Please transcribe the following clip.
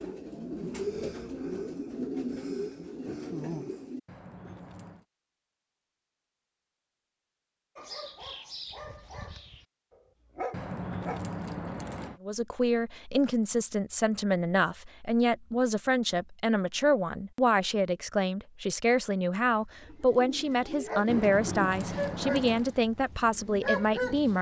Was a queer, inconsistent sentiment enough, and yet was a friendship, and a mature one. Why, she had exclaimed, she scarcely knew how, but when she met his unembarrassed eyes, she began to think that possibly it might be